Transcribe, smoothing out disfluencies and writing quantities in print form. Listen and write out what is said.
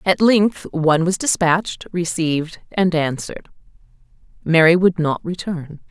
At length one was dispatched, received, and answered. Mary would not return.